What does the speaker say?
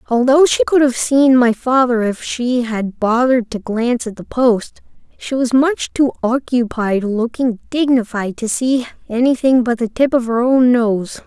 Although she could have seen my father if she had bothered to glance at the post, she was much too occupied looking dignified to see anything but the tip of her own nose.